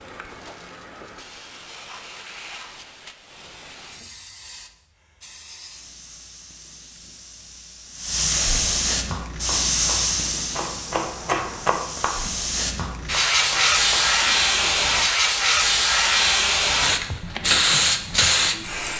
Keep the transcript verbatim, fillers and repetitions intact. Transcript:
(no speech)